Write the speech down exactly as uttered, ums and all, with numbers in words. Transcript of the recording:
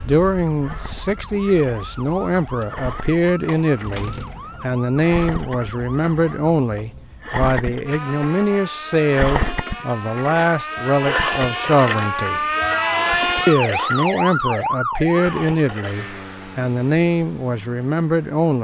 During sixty years no emperor appeared in Italy, and the name was remembered only by the ignominious sale of the last relic of sovereignty. Yes, no emperor appeared in Italy, and the name was remembered only